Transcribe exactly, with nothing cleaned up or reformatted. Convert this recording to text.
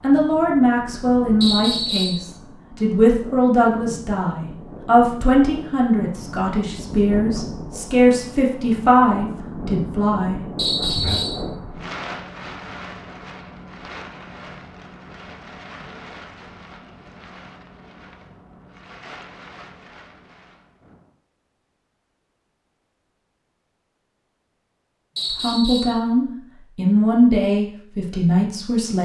And the Lord Maxwell in like case did with Earl Douglas die. Of twenty hundred Scottish spears, scarce fifty-five did fly. Humbledown, in one day fifty knights were slain.